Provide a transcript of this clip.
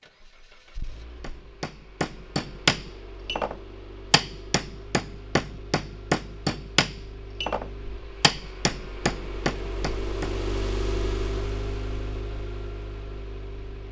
(no speech)